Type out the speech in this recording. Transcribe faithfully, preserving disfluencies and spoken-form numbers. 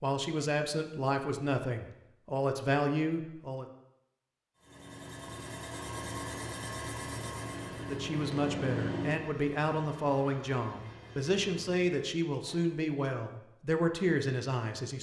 While she was absent, life was nothing. All its value, all it... that she was much better, and would be out on the following jom. Physicians say that she will soon be well. There were tears in his eyes as he